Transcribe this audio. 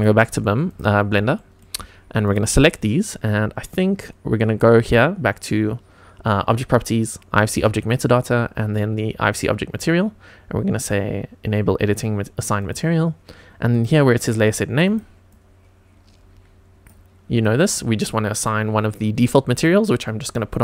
Go back to BIM, Blender, and we're going to select these. And I think we're going to go here back to object properties, IFC object metadata, and then the IFC object material. And we're going to say enable editing with assigned material. And here where it says layer set name, you know this, we just want to assign one of the default materials, which I'm just going to put